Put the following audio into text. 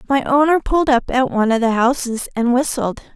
My owner pulled up at one of the houses and whistled.